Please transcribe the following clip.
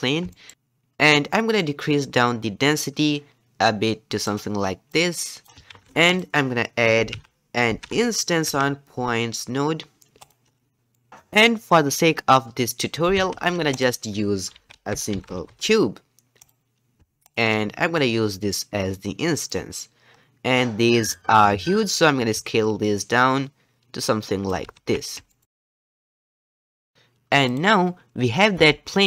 plane, and I'm gonna decrease down the density a bit to something like this, and I'm gonna add an instance on points node. And for the sake of this tutorial, I'm gonna just use a simple cube, and I'm gonna use this as the instance. And these are huge, so I'm gonna scale these down to something like this. And now we have that plane